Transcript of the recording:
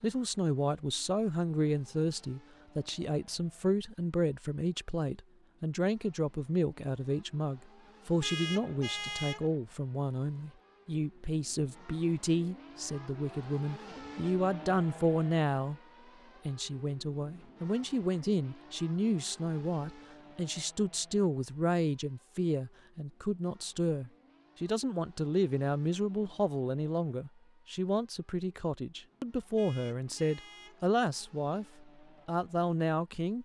Little Snow White was so hungry and thirsty that she ate some fruit and bread from each plate and drank a drop of milk out of each mug, for she did not wish to take all from one only. "You piece of beauty," said the wicked woman, "you are done for now." And she went away. And when she went in, she knew Snow White, and she stood still with rage and fear and could not stir. She doesn't want to live in our miserable hovel any longer. She wants a pretty cottage. She stood before her and said, "Alas, wife, art thou now king?